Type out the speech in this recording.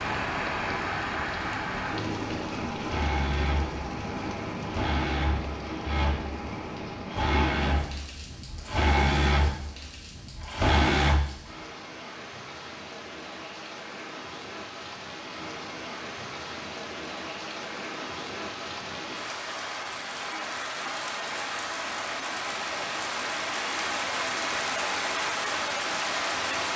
(no speech)